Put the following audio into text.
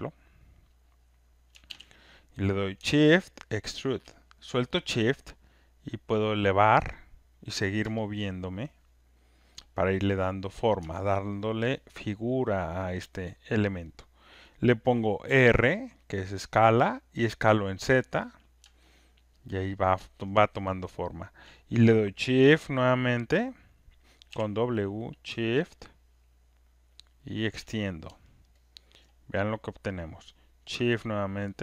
Y le doy Shift, Extrude. Suelto Shift y puedo elevar y seguir moviéndome para irle dando forma, dándole figura a este elemento. Le pongo R, que es escala, y escalo en Z, y ahí va tomando forma. Y le doy Shift nuevamente, con W, Shift, y extiendo. Vean lo que obtenemos. Shift nuevamente.